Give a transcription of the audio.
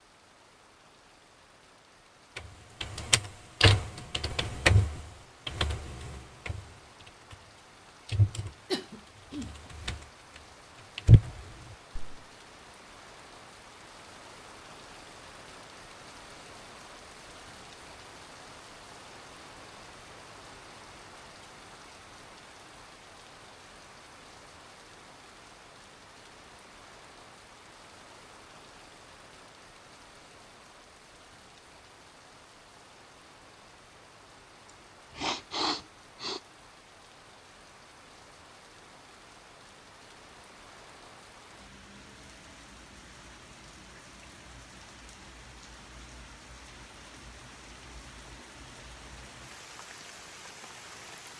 (no speech)